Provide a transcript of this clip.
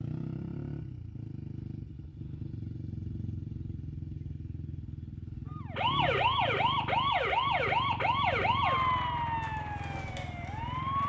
(no speech)